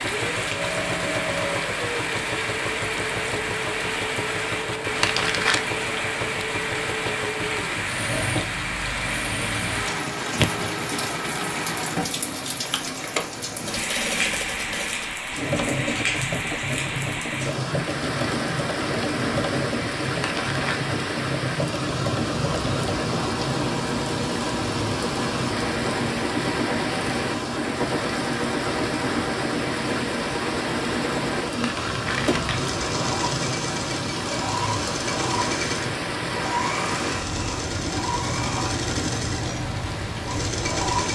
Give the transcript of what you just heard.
(no speech)